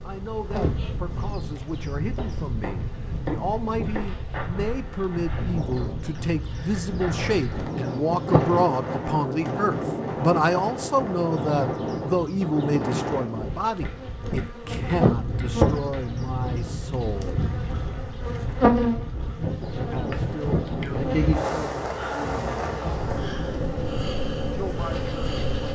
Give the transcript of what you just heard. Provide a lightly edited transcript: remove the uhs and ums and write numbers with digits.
I know that for causes which are hidden from me, the Almighty may permit evil to take visible shape and walk abroad upon the earth. But I also know that though evil may destroy my body, it cannot destroy my soul. And still, I think Joe Biden